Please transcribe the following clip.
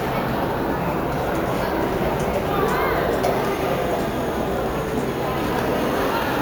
(no speech)